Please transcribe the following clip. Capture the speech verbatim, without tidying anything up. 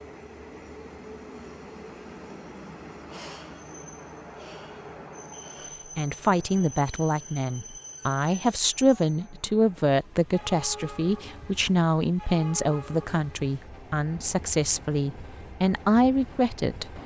and fighting the battle like men. I have striven to avert the catastrophe which now impends over the country, unsuccessfully, and I regret it.